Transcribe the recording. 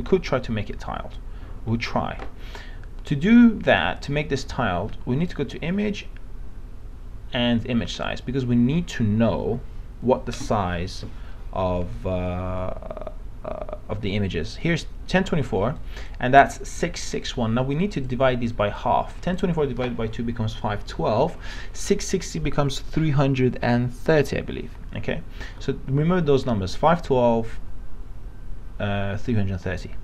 We could try to make it tiled. We'll try. To do that, to make this tiled, we need to go to image and image size, because we need to know what the size of the image is. Here's 1024, and that's 661. Now we need to divide these by half. 1024 divided by 2 becomes 512. 660 becomes 330, I believe. Okay, so remember those numbers: 512, 330.